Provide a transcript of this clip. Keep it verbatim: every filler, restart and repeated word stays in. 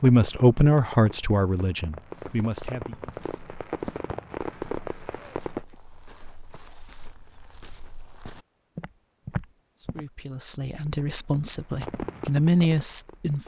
We must open our hearts to our religion. We must have the... Scrupulously and irresponsibly. Ignominious in